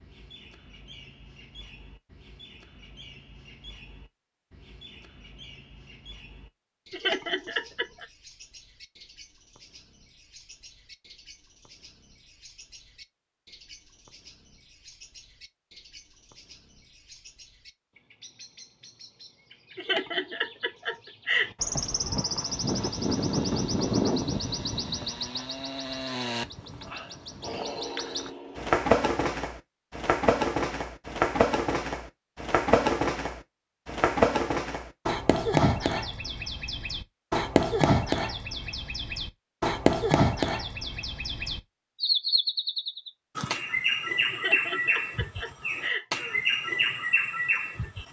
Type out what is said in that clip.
(no speech)